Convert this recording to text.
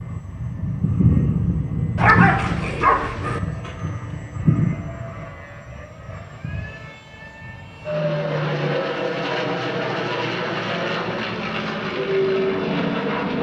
(no speech)